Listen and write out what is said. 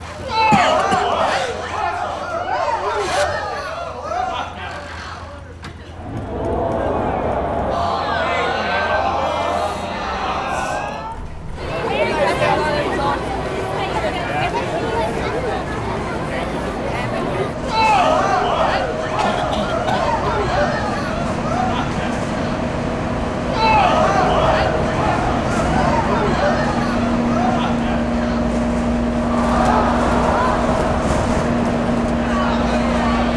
(no speech)